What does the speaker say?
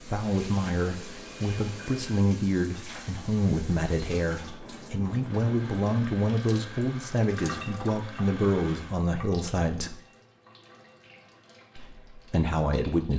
Foul with mire, with a bristling beard and hung with matted hair. It might well have belonged to one of those old savages who dwelt in the burrows on the hillsides. And how I had witnessed